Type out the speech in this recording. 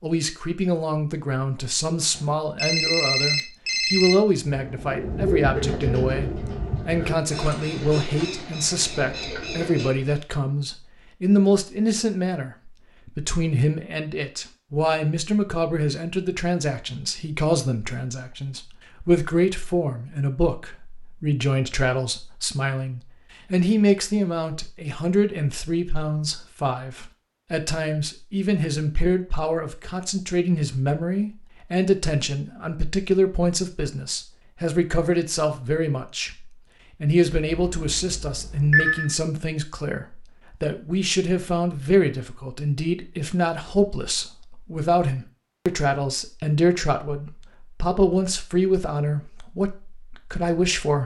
always creeping along the ground to some small end or other. He will always magnify every object in the way, and consequently will hate and suspect everybody that comes, in the most innocent manner, between him and it. Why, Mr. Micawber has entered the transactions, he calls them transactions, with great form in a book, rejoined Traddles, smiling, and he makes the amount 103 pounds 5. At times, even his impaired power of concentrating his memory and attention on particular points of business has recovered itself very much, and he has been able to assist us in making some things clear that we should have found very difficult indeed, if not hopeless, without him. Dear Traddles and dear Trotwood, Papa once free with honor, what could I wish for?